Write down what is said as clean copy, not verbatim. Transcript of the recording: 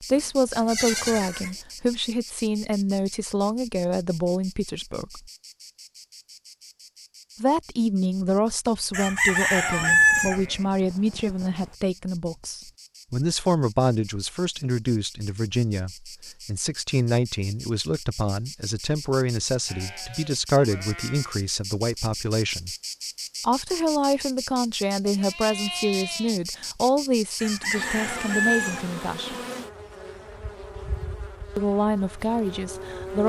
This was Anatol Kuragin, whom she had seen and noticed long ago at the ball in Petersburg. That evening the Rostovs went to the opening, for which Maria Dmitrievna had taken a box. When this form of bondage was first introduced into Virginia, in 1619 it was looked upon as a temporary necessity to be discarded with the increase of the white population. After her life in the country and in her present serious mood, all these seemed grotesque and amazing to Natasha. The line of carriages, the